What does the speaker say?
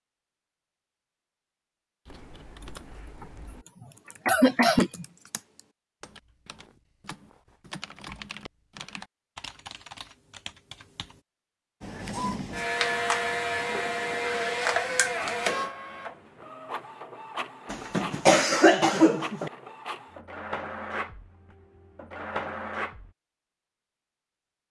(no speech)